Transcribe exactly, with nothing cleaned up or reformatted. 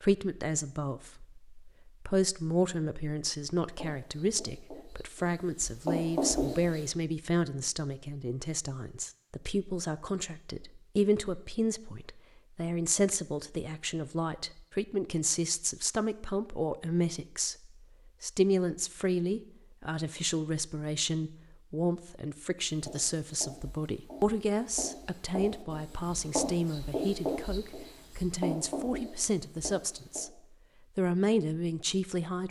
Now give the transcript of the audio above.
Treatment as above. Post-mortem appearances not characteristic, but fragments of leaves or berries may be found in the stomach and intestines. The pupils are contracted, even to a pin's point. They are insensible to the action of light. Treatment consists of stomach pump or emetics, stimulants freely, artificial respiration, warmth and friction to the surface of the body. Water gas, obtained by passing steam over heated coke, contains forty percent of the substance, the remainder being chiefly hydrogen.